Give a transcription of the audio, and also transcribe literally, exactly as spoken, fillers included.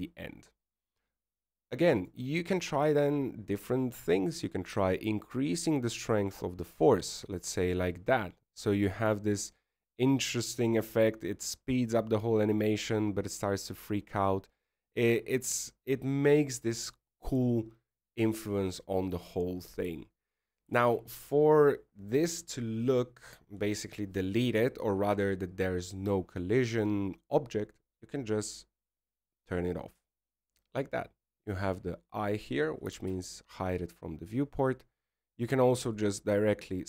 the end. Again, you can try then different things. You can try increasing the strength of the force, let's say like that. So you have this interesting effect. It speeds up the whole animation, but it starts to freak out. It, it's, it makes this cool influence on the whole thing. Now, for this to look basically deleted, or rather that there is no collision object, you can just turn it off like that. You have the eye here, which means hide it from the viewport. You can also just directly